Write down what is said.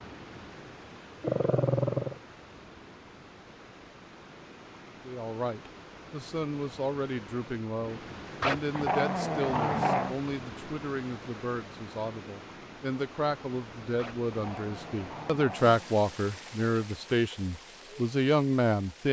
Be all right. The sun was already drooping low, and in the dead stillness only the twittering of the birds was audible, and the crackle of the dead wood under his feet. The other track walker, nearer the station, was a young man, thin